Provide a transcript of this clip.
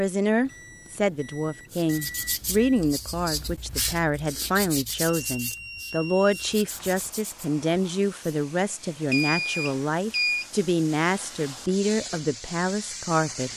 "Prisoner," said the Dwarf King, reading the card which the parrot had finally chosen, "the Lord Chief Justice condemns you for the rest of your natural life to be master beater of the palace carpet."